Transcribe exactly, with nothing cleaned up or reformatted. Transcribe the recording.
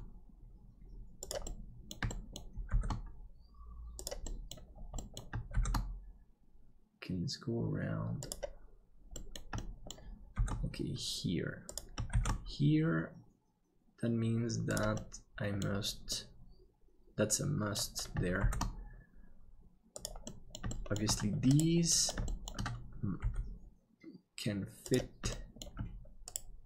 Okay, let's go around. Okay, here. Here, that means that I must, that's a must there. Obviously these can fit